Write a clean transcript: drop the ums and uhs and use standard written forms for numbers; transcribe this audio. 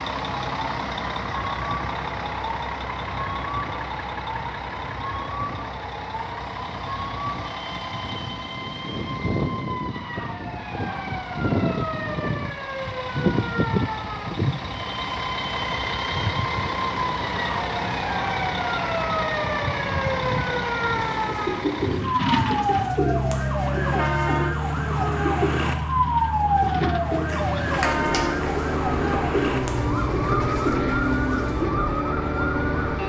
(no speech)